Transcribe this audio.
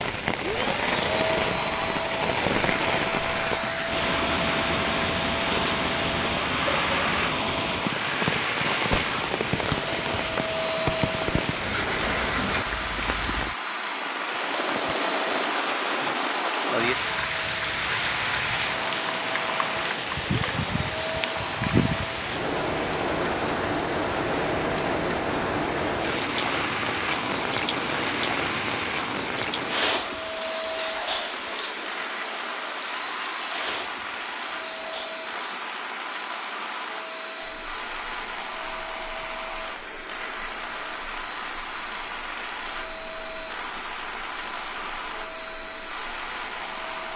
(no speech)